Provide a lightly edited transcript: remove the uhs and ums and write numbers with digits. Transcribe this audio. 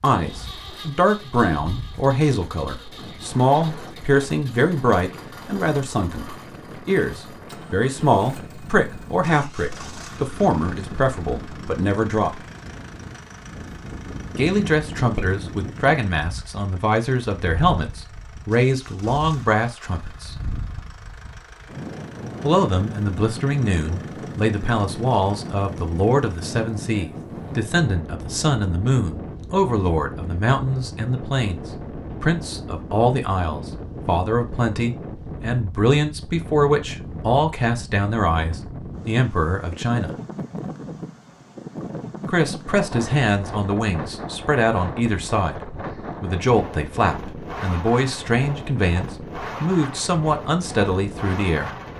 Eyes: dark brown or hazel color, small, piercing, very bright, and rather sunken. Ears: very small, prick or half prick. The former is preferable, but never drop. Gaily dressed trumpeters with dragon masks on the visors of their helmets raised long brass trumpets. Below them, in the blistering noon, lay the palace walls of the Lord of the Seven Seas, descendant of the sun and the moon, overlord of the mountains and the plains, prince of all the isles, father of plenty, and brilliance before which all cast down their eyes, the Emperor of China. Chris pressed his hands on the wings spread out on either side. With a jolt they flapped, and the boy's strange conveyance moved somewhat unsteadily through the air.